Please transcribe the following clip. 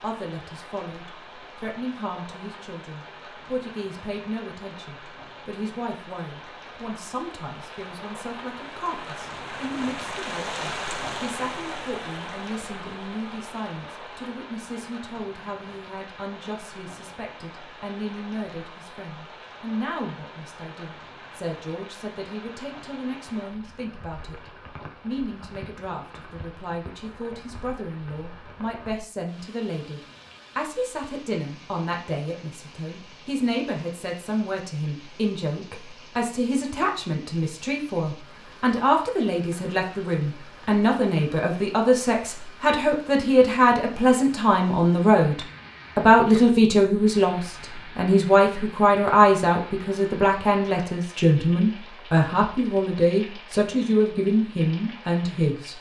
Other letters followed, threatening harm to his children. Portuguese paid no attention, but his wife worried. One sometimes feels oneself like a carcass in the midst of watching. He sat in the courtroom and listened in moody silence to the witnesses who told how he had unjustly suspected and nearly murdered his friend. And now what must I do? Sir George said that he would take till the next morning to think about it, meaning to make a draft of the reply which he thought his brother-in-law might best send to the lady. As he sat at dinner on that day at Mistletoe, his neighbour had said some word to him, in joke, as to his attachment to Miss Trefoil, and after the ladies had left the room, another neighbour of the other sex had hoped that he had had a pleasant time on the road, about little Vito who was lost, and his wife who cried her eyes out because of the Blackhand letters. Gentlemen, a happy holiday, such as you have given him and his.